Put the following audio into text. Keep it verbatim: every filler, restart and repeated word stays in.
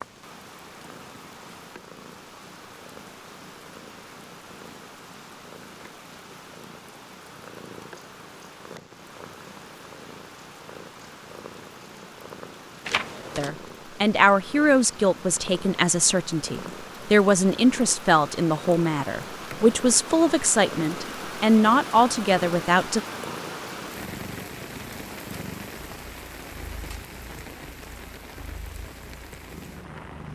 And our hero's guilt was taken as a certainty. There was an interest felt in the whole matter, which was full of excitement, and not altogether without de-